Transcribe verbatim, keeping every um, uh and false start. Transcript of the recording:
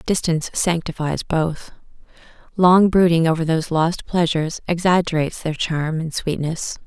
Distance sanctifies both. Long brooding over those lost pleasures exaggerates their charm and sweetness.